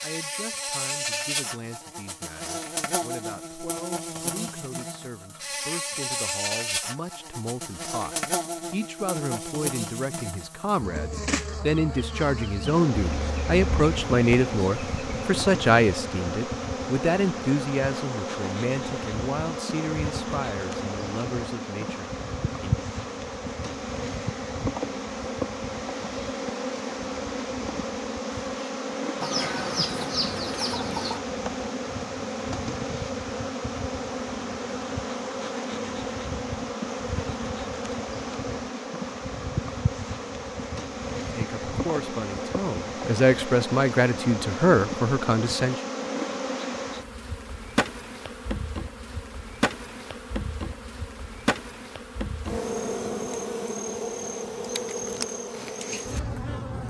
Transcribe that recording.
I had just time to give a glance at these matters when about 12 blue-coated servants burst into the hall with much tumult and talk, each rather employed in directing his comrades than in discharging his own duties. I approached my native north, for such I esteemed it, with that enthusiasm which romantic and wild scenery inspires in the lovers of nature. Corresponding tone as I expressed my gratitude to her for her condescension.